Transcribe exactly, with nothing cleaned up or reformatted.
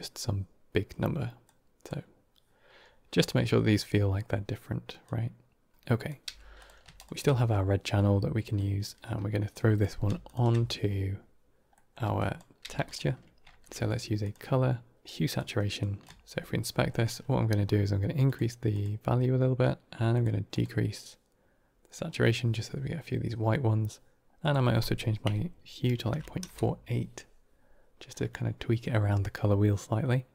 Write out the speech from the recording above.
just some big number. So just to make sure these feel like they're different, right? Okay, we still have our red channel that we can use, and we're going to throw this one onto our texture. So let's use a color, hue saturation. So if we inspect this, what I'm going to do is I'm going to increase the value a little bit, and I'm going to decrease the saturation just so that we get a few of these white ones. And I might also change my hue to like zero point four eight just to kind of tweak it around the color wheel slightly.